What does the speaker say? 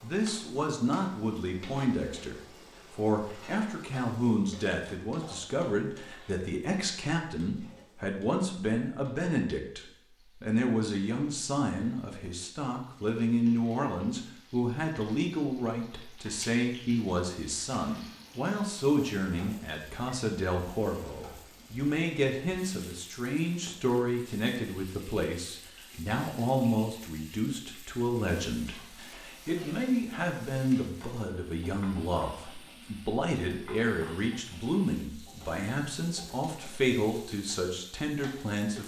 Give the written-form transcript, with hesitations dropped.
This was not Woodley Poindexter, for after Calhoun's death it was discovered that the ex-captain had once been a Benedict, and there was a young scion of his stock living in New Orleans who had the legal right to say he was his son. While sojourning at Casa del Corvo, you may get hints of a strange story connected with the place, now almost reduced to a legend. It may have been the bud of a young love, blighted ere it reached blooming by absence oft fatal to such tender plants of